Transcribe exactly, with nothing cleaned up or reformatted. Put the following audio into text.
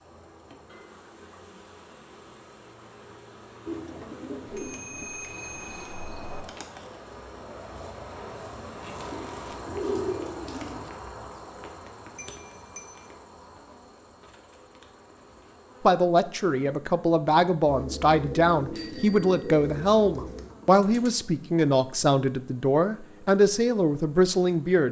By the lechery of a couple of vagabonds died down, he would let go the helm. While he was speaking a knock sounded at the door, and a sailor with a bristling beard